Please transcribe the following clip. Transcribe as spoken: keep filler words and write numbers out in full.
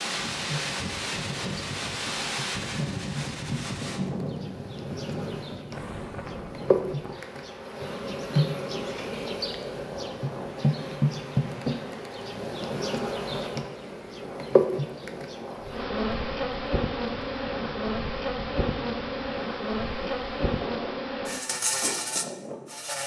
(no speech)